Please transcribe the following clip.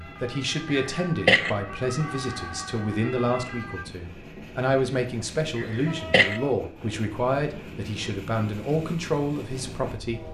that he should be attended by pleasant visitors till within the last week or two, and I was making special allusion to the law which required that he should abandon all control of his property